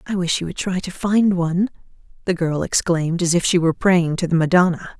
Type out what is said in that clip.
"I wish you would try to find one," the girl exclaimed as if she were praying to the Madonna.